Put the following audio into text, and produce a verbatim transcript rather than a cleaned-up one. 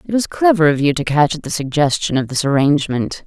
It was clever of you to catch at the suggestion of this arrangement.